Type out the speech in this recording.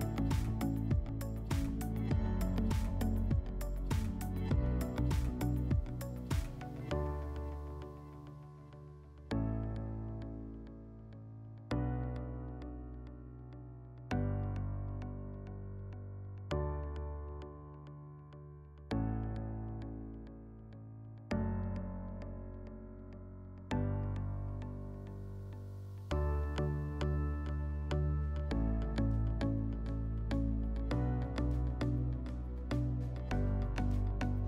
(no speech)